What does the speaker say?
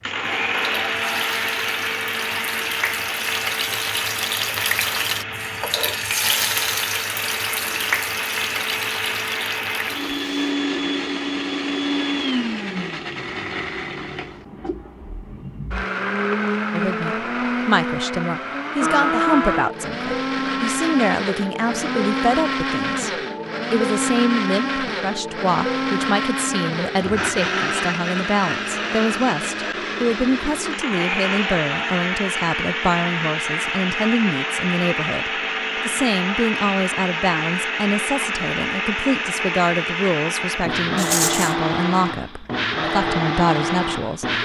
Michael stammered. He's got the hump about something. He seemed there looking absolutely fed up with things. It was the same limp, crushed walk which Mike had seen when Edward's safety still hung in the balance. There was West, who had been requested to leave Haley Burr owing to his habit of borrowing horses and attending meets in the neighborhood. The same being always out of bounds and necessitating a complete disregard of the rules respecting evening chapel and lockup, left on her daughter's nuptials.